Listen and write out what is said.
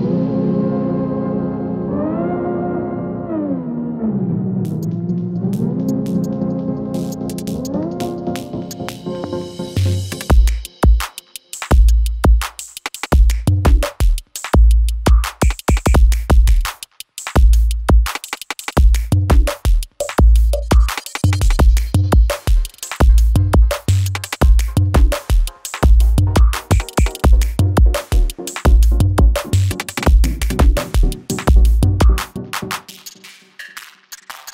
(no speech)